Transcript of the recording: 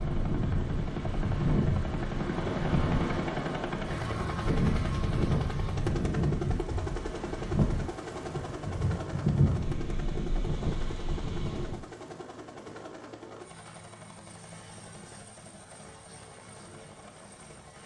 (no speech)